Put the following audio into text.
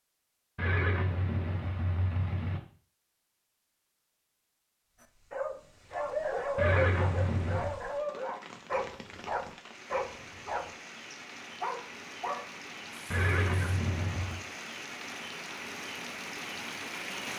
(no speech)